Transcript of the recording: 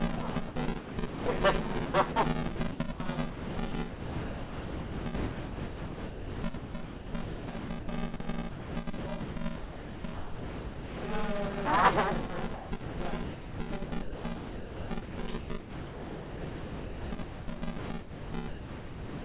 (no speech)